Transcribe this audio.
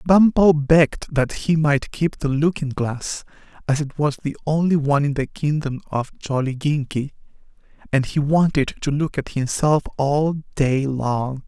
Bumpo begged that he might keep the looking-glass, as it was the only one in the kingdom of Jolly Ginky, and he wanted to look at himself all day long.